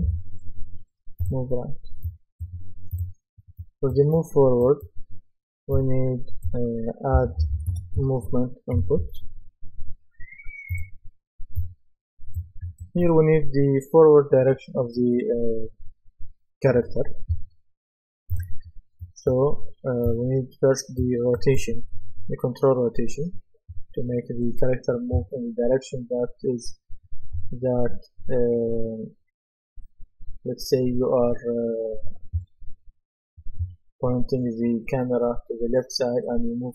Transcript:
move right. For the move forward, we need add movement input. Here we need the forward direction of the character. So we need first the rotation, the control rotation, to make the character move in the direction that let's say you are pointing the camera to the left side and you move